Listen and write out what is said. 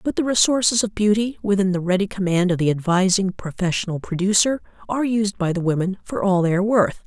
But the resources of beauty within the ready command of the advising professional producer are used by the women for all they are worth.